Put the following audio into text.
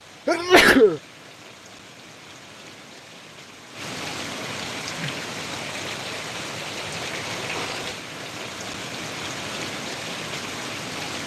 (no speech)